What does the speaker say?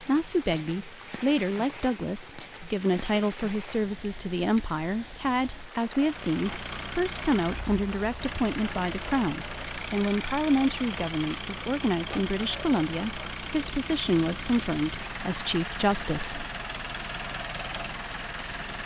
Matthew Begbie, later, like Douglas, given a title for his services to the Empire, had, as we have seen, first come out under direct appointment by the Crown, and when parliamentary government was organized in British Columbia, his position was confirmed as Chief Justice.